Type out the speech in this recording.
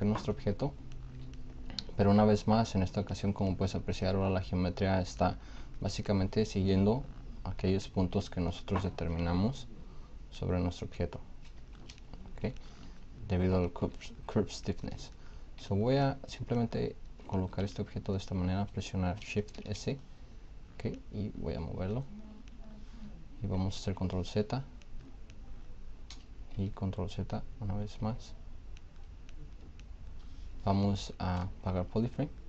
nuestro objeto. Pero una vez más, en esta ocasión, como puedes apreciar, ahora la geometría está básicamente siguiendo aquellos puntos que nosotros determinamos sobre nuestro objeto, ¿okay? Debido al curve stiffness. So voy a simplemente colocar este objeto de esta manera, presionar Shift S, ¿okay? Y voy a moverlo. Y vamos a hacer Control Z y Control Z una vez más. Vamos a apagar Polyframe